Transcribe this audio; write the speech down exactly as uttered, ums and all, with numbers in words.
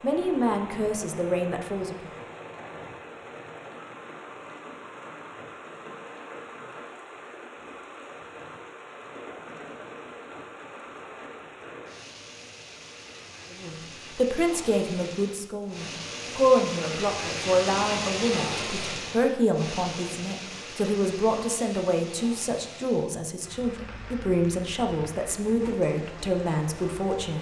Many a man curses the rain that falls upon him. The prince gave him a good scolding, calling him a blockhead for allowing a woman to put her heel upon his neck, till he was brought to send away two such jewels as his children, the brooms and shovels that smooth the road to a man's good fortune.